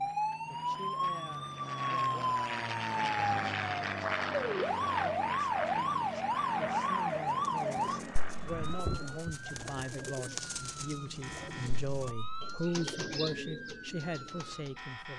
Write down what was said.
Were not wanted by the gods, beauty and joy, whose worship she had forsaken for